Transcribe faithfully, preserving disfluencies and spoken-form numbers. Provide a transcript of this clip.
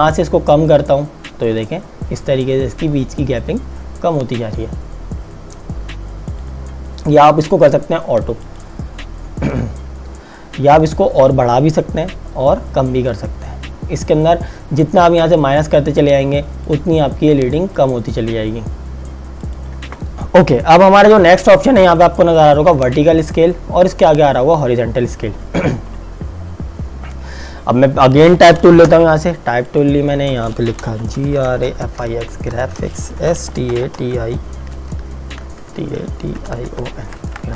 यहाँ से इसको कम करता हूँ तो ये देखें इस तरीके से इसकी बीच की गैपिंग कम होती जा रही है। या आप इसको कर सकते हैं ऑटो, या आप इसको और बढ़ा भी सकते हैं और कम भी कर सकते हैं। इसके अंदर जितना आप यहाँ से माइनस करते चले जाएंगे उतनी आपकी ये लीडिंग कम होती चली जाएगी। ओके, अब हमारा जो नेक्स्ट ऑप्शन है यहाँ पे आपको नज़र आ रहा होगा वर्टिकल स्केल और इसके आगे आ रहा होगा हॉरिजॉन्टल स्केल। अब मैं अगेन टाइप टूल लेता हूँ, यहाँ से टाइप टूल ली मैंने, यहाँ पे लिखा जी R A F I x graphics, S T A T I T A T I O N.